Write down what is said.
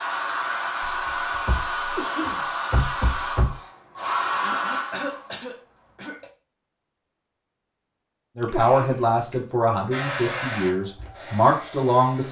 Their power had lasted for 150 years, marched along the